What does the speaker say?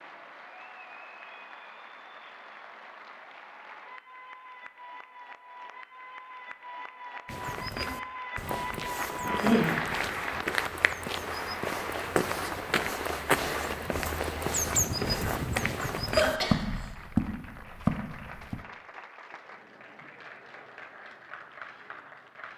(no speech)